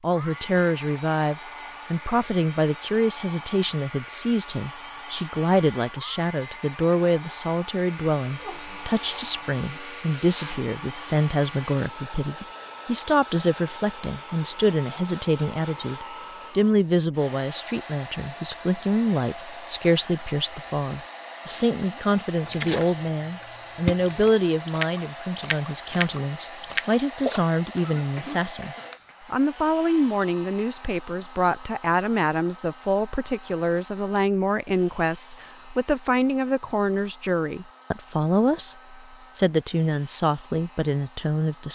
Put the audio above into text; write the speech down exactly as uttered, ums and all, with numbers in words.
all her terrors revived, and profiting by the curious hesitation that had seized him, she glided like a shadow to the doorway of the solitary dwelling, touched a spring, and disappeared with phantasmagoric rapidity. He stopped as if reflecting, and stood in a hesitating attitude, dimly visible by a street lantern whose flickering light scarcely pierced the fog. The saintly confidence of the old man, and the nobility of mind imprinted on his countenance, might have disarmed even an assassin. On the following morning, the newspapers brought to Adam Adams the full particulars of the Langmore inquest, with the finding of the coroner's jury. "Not follow us?" said the two nuns softly, but in a tone of